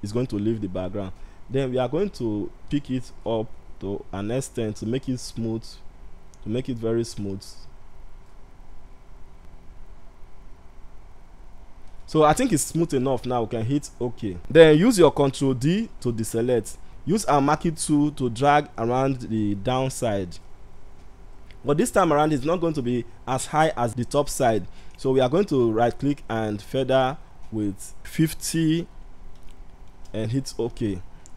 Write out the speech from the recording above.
is going to leave the background. Then we are going to pick it up to an extent to make it smooth, to make it very smooth. So I think it's smooth enough now. We can hit OK. Then use your Ctrl D to deselect. Use our marquee tool to drag around the downside. But this time around it's not going to be as high as the top side. So we are going to right click and feather with 50 and hit OK.